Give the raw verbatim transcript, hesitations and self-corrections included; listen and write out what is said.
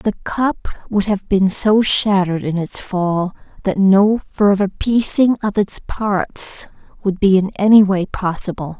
The cup would have been so shattered in its fall that no further piecing of its parts would be in any way possible.